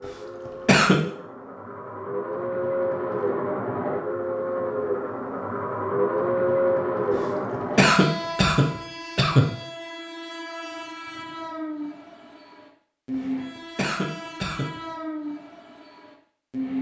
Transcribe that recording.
(no speech)